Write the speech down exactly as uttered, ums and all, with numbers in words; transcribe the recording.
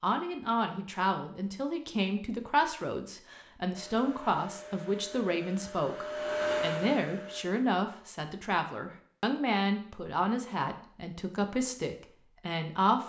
On and on he travelled until he came to the cross roads, and the stone cross of which the raven spoke. And there, sure enough, sat the traveller. The young man put on his hat and took up his stick, and off